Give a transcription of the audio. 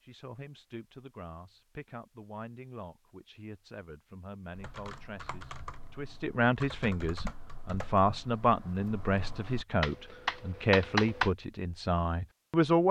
she saw him stoop to the grass, pick up the winding lock which he had severed from her manifold tresses, twist it round his fingers, unfasten a button in the breast of his coat, and carefully put it inside. He was always